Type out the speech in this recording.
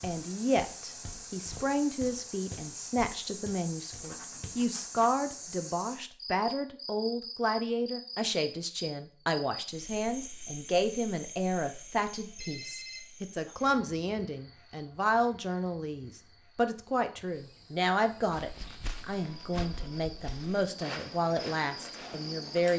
And yet he sprang to his feet and snatched at the manuscript. "You scarred, debauched, battered old gladiator!" I shaved his chin. I washed his hands and gave him an air of fatted peace. "It's a clumsy ending and vile journalese, but it's quite true. Now I've got it, I am going to make the most of it while it lasts, and you're very